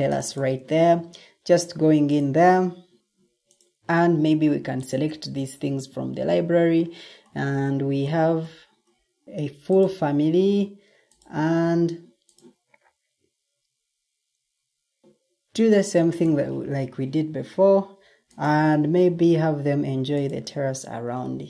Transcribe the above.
tell us right there. Just going in there, and maybe we can select these things from the library, and we have a full family, and do the same thing like we did before, and maybe have them enjoy the terrace around